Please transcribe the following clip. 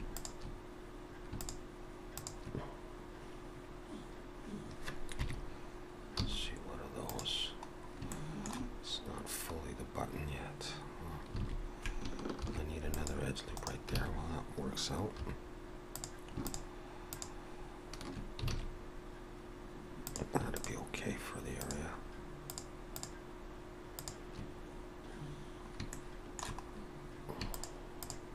Let's see, what are those? It's not fully the button yet. I need another edge loop right there while that works out. That'd be okay for the area.